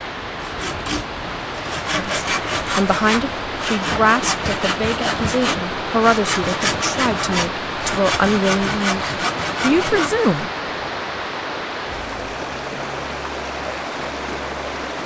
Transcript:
And behind it, she grasped at the vague accusation her other suitor had tried to make to her unwilling ears. "You presume!"